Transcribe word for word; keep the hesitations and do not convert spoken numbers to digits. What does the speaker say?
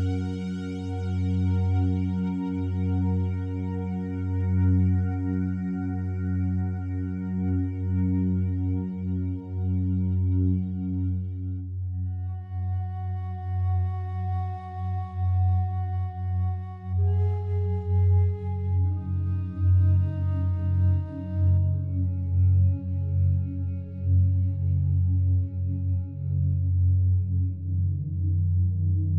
(no speech)